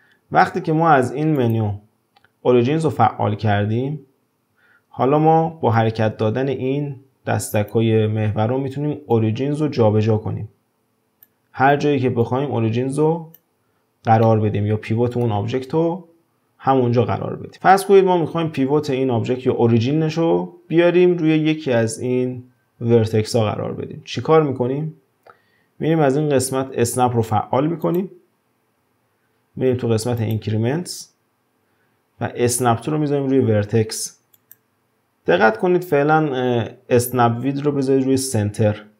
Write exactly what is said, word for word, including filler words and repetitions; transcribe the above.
وقتی که ما از این منیو اوریجینز رو فعال کردیم، حالا ما با حرکت دادن این دستک‌های محور رو میتونیم اوریجینز رو جابجا کنیم. هر جایی که بخوایم اوریجینز رو قرار بدیم یا پیوت اون آبجکت رو همونجا قرار بدیم. فرض کنید ما میخوایم پیوت این آبجکت یا اوریجینش رو بیاریم روی یکی از این ورتکس ها قرار بدیم. چی کار میکنیم؟ میریم از این قسمت اسنپ رو فعال میکنیم، میریم تو قسمت اینکریمنتس و اسنپ تو رو میذاریم روی ورتکس. دقت کنید فعلا اسنپ وید رو بذارید روی سنتر